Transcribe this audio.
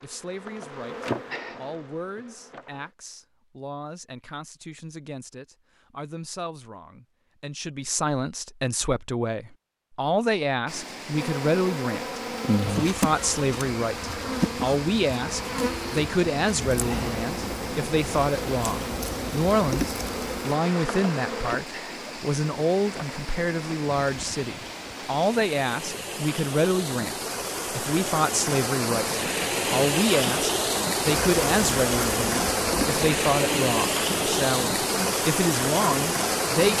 If slavery is right, all words, acts, laws, and constitutions against it are themselves wrong and should be silenced and swept away. All they ask, we could readily grant, if we thought slavery right. All we ask, they could as readily grant, if they thought it wrong. New Orleans, lying within that part, was an old and comparatively large city. All they ask, we could readily grant, if we thought slavery right. All we ask, they could as readily grant, if they thought it wrong. Shall we? If it is wrong, they